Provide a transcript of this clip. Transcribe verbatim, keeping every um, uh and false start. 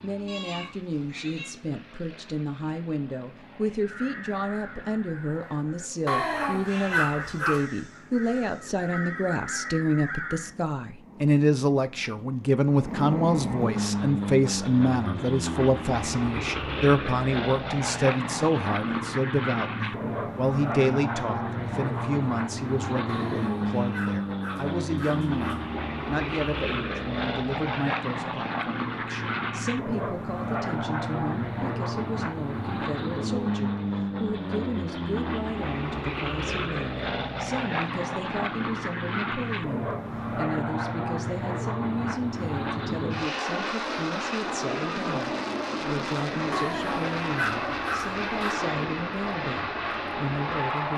Many an afternoon she had spent perched in the high window, with her feet drawn up under her on the sill, reading aloud to Davy, who lay outside on the grass, staring up at the sky. And it is a lecture, when given with Conwell's voice and face and manner, that is full of fascination. Thereupon he worked and studied so hard and so devoutly, while he daily taught, that within a few months he was regularly employed there. I was a young man, not yet of age, when I delivered my first platform lecture. Some people called attention to him because he was an old Confederate soldier who had given his good right arm to the cause he loved. Some because they thought he resembled Napoleon, and others because they had some amusing tale to tell of the eccentric things he had said and done, were driving social around, side by side in a railway, when they heard of